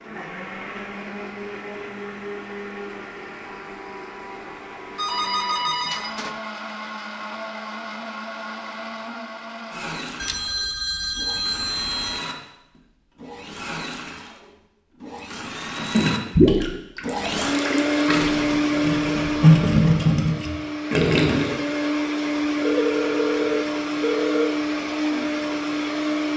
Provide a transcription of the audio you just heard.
(no speech)